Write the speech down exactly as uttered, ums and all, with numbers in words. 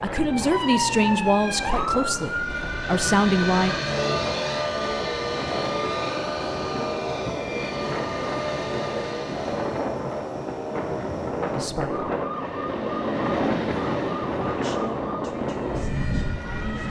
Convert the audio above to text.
I could observe these strange walls quite closely. Our sounding line sparkle.